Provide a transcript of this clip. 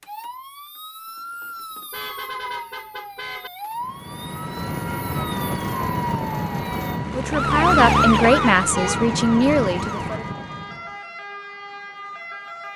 which were piled up in great masses reaching nearly to the